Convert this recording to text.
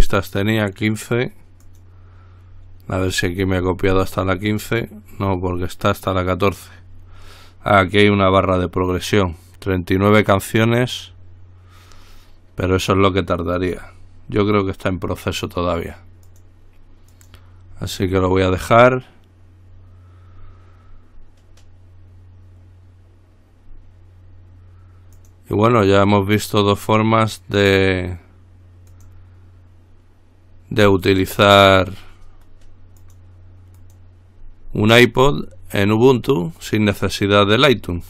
pistas tenía? 15. A ver si aquí me ha copiado hasta la 15. No, porque está hasta la 14. Aquí hay una barra de progresión. 39 canciones. Pero eso es lo que tardaría. Yo creo que está en proceso todavía. Así que lo voy a dejar. Y bueno, ya hemos visto dos formas de utilizar un iPod en Ubuntu sin necesidad del iTunes.